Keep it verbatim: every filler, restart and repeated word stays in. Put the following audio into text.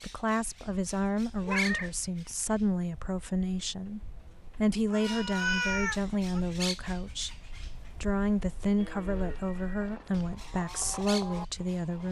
The clasp of his arm around her seemed suddenly a profanation, and he laid her down very gently on the low couch, drawing the thin coverlet over her, and went back slowly to the other room.